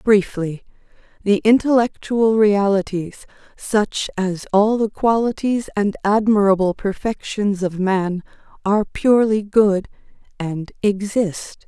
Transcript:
Briefly, the intellectual realities, such as all the qualities and admirable perfections of man, are purely good and exist.